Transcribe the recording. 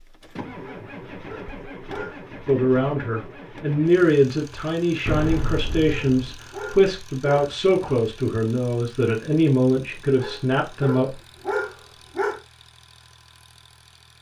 float around her, and myriads of tiny shining crustaceans whisked about so close to her nose that at any moment she could have snapped them up.